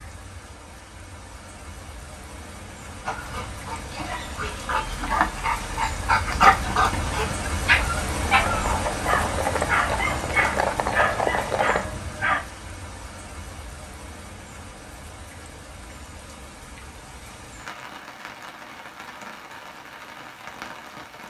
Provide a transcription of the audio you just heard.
(no speech)